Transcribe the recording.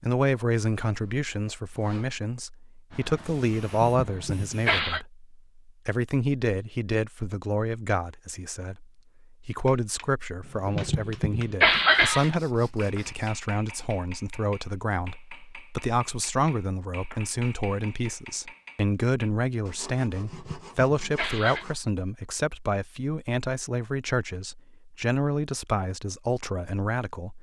In the way of raising contributions for foreign missions, he took the lead of all others in his neighborhood. Everything he did for the glory of God, as he said. He quoted scripture for almost everything he did. The son had a rope ready to cast round its horns and throw it to the ground, but the ox was stronger than the rope and soon tore it in pieces. In good and regular standing, fellowship throughout Christendom, except by a few anti-slavery churches, generally despised as ultra and radical,